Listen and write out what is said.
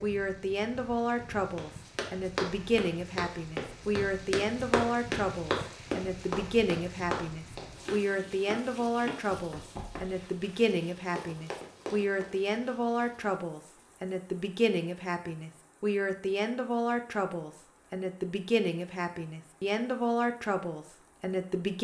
We are at the end of all our troubles, and at the beginning of happiness. We are at the end of all our troubles, and at the beginning of happiness. We are at the end of all our troubles, and at the beginning of happiness. We are at the end of all our troubles, and at the beginning of happiness. We are at the end of all our troubles, and at the beginning of happiness. The end of all our troubles, and at the beginning